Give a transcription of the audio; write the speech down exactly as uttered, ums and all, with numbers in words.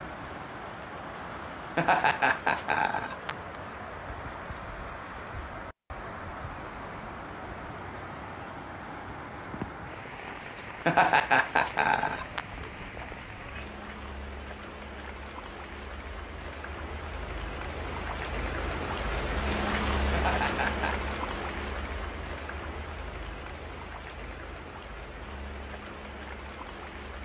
(no speech)